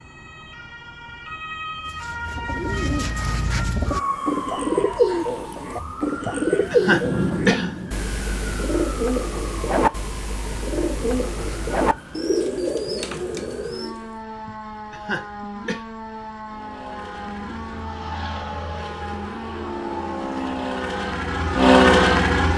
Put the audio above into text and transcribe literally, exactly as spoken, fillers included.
(no speech)